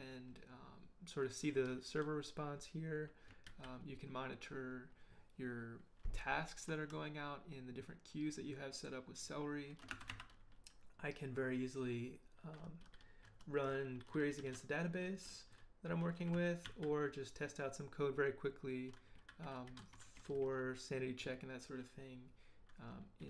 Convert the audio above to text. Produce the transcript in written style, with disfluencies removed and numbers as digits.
and sort of see the server response here. You can monitor your tasks that are going out in the different queues that you have set up with Celery. I can very easily run queries against the database that I'm working with, or just test out some code very quickly for sanity check and that sort of thing in